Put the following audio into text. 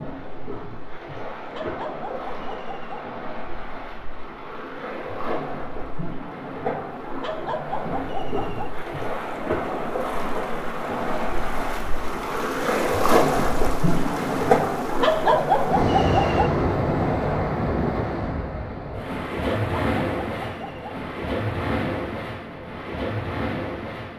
(no speech)